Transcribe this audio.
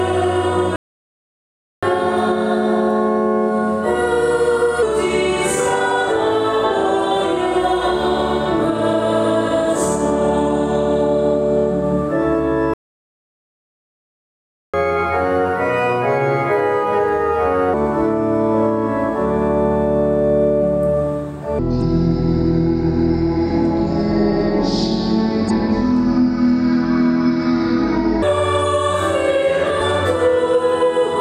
(no speech)